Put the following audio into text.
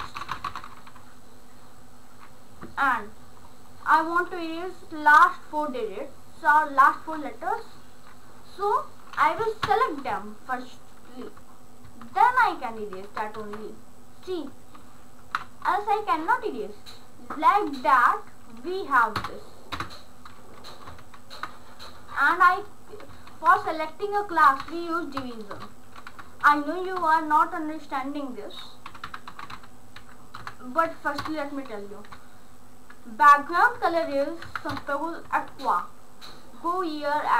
and I want to erase last 4 digits or last 4 letters. So I will select them firstly, then I can erase that only. See, else I cannot erase. Like that we have this. And for selecting a class we use division. I know you are not understanding this, but firstly let me tell you. Background color is suppose aqua. Go here